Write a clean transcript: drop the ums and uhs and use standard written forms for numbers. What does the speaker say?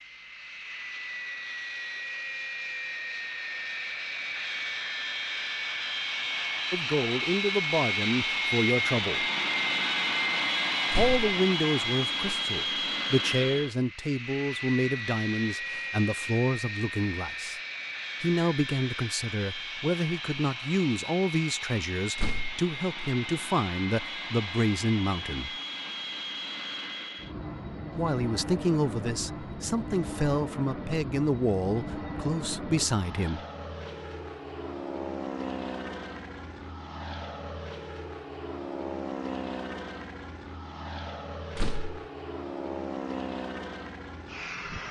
Of gold into the bargain for your trouble. All the windows were of crystal, the chairs and tables were made of diamonds, and the floors of looking glass. He now began to consider whether he could not use all these treasures to help him to find the Brazen Mountain. While he was thinking over this, something fell from a peg in the wall close beside him.